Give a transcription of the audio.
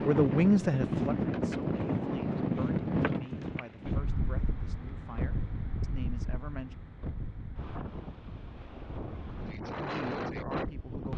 Were the wings that had fluttered so many flames burnt into me by the first breath of this new fire? His name is ever mentioned. There are people who go